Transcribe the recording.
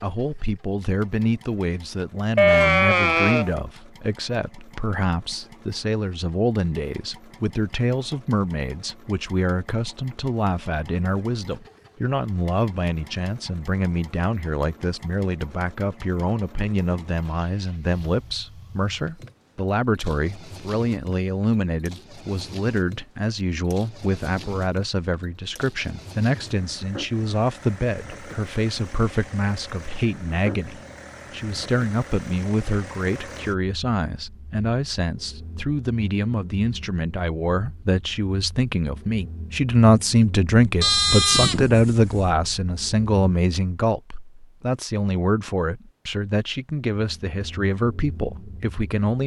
A whole people there beneath the waves that landmen never dreamed of, except, perhaps, the sailors of olden days, with their tales of mermaids, which we are accustomed to laugh at in our wisdom. You're not in love by any chance and bringing me down here like this merely to back up your own opinion of them eyes and them lips, Mercer? The laboratory, brilliantly illuminated, was littered, as usual, with apparatus of every description. The next instant she was off the bed, her face a perfect mask of hate and agony. She was staring up at me with her great, curious eyes, and I sensed, through the medium of the instrument I wore, that she was thinking of me. She did not seem to drink it, but sucked it out of the glass in a single amazing gulp. That's the only word for it, sir, that she can give us the history of her people, if we can only